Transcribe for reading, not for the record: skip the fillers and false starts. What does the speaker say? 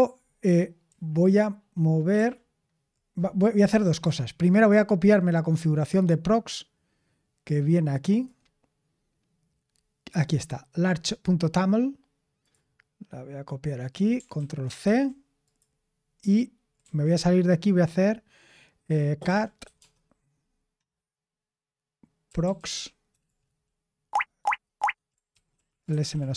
voy a mover, voy a hacer dos cosas. Primero voy a copiarme la configuración de prox que viene aquí. Aquí está, large.taml. La voy a copiar aquí, control C, y me voy a salir de aquí, voy a hacer cat prox ls-